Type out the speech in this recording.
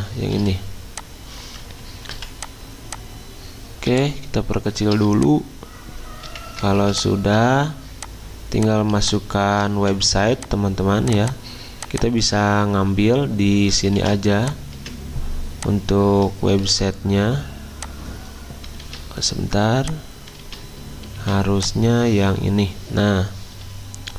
yang ini. Oke, kita perkecil dulu. Kalau sudah, tinggal masukkan website teman-teman ya. Kita bisa ngambil di sini aja untuk websitenya. Sebentar, harusnya yang ini. Nah,